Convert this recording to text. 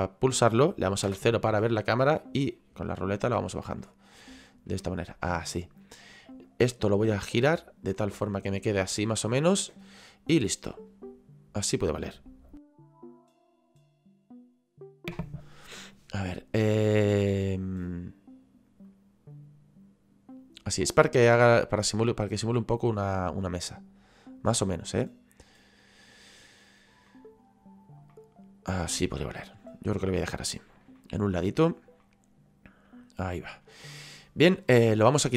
pulsarlo, le damos al 0 para ver la cámara y con la ruleta lo vamos bajando. De esta manera, así. Esto lo voy a girar de tal forma que me quede así más o menos y listo. Así puede valer. A ver, así es para que haga, para que simule un poco una mesa. Más o menos, Así puede valer. Yo creo que lo voy a dejar así. En un ladito. Ahí va. Bien, lo vamos a quitar.